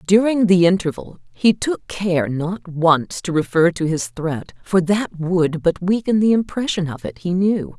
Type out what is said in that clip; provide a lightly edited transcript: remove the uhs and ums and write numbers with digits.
During the interval, he took care not once to refer to his threat, for that would but weaken the impression of it, he knew.